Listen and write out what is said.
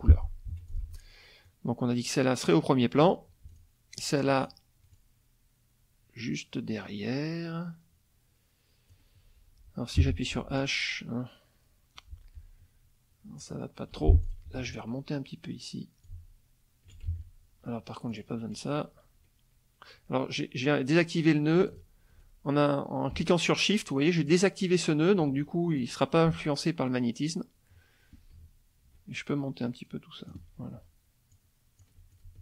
couleur. Donc on a dit que celle-là serait au premier plan, celle-là juste derrière. Alors si j'appuie sur H, hein, ça va pas trop. Là je vais remonter un petit peu ici. Alors par contre j'ai pas besoin de ça. Alors j'ai désactivé le nœud. En cliquant sur Shift, vous voyez, j'ai désactivé ce nœud, donc du coup il ne sera pas influencé par le magnétisme. Et je peux monter un petit peu tout ça. Voilà.